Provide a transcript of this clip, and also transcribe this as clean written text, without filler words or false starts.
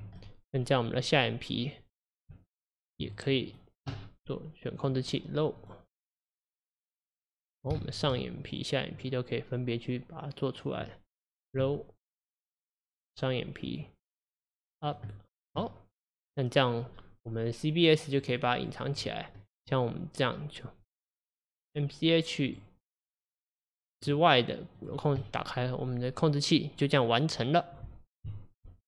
跟这样我们的下眼皮也可以做选控制器漏，然后我们上眼皮、下眼皮都可以分别去把它做出来 ，low 上眼皮 up， 好，那这样我们 CBS 就可以把它隐藏起来，像我们这样就 MCH 之外的骨髎控打开我们的控制器，就这样完成了。